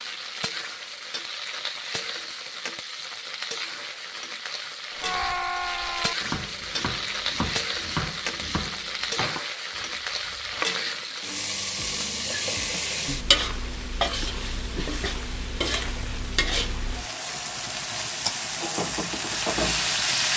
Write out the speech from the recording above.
(no speech)